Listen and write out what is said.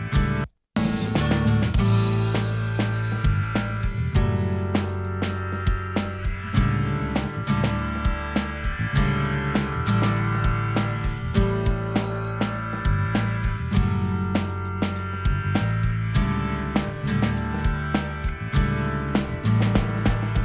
(no speech)